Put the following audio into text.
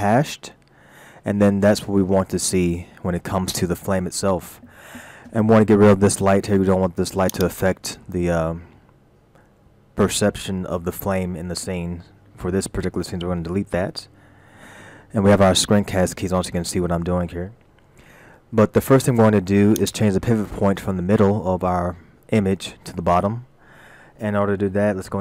hashed, and then that's what we want to see when it comes to the flame itself. And we want to get rid of this light here. We don't want this light to affect the perception of the flame in the scene. For this particular scene, we're going to delete that. And we have our screencast keys on so you can see what I'm doing here. But the first thing we're going to do is change the pivot point from the middle of our image to the bottom. In order to do that, let's go